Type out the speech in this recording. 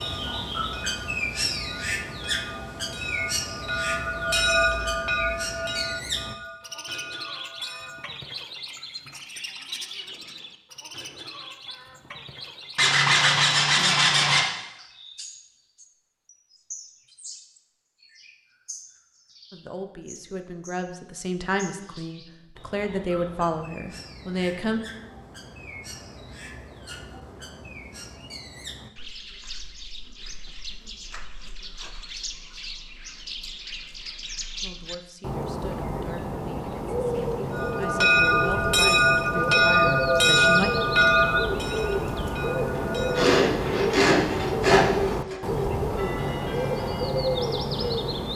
The old bees, who had been grubs at the same time as the queen, declared that they would follow her. When they had come little dwarf cedar stood in the dark ravine against the sea. I said we were well provided with food firearms, that she might.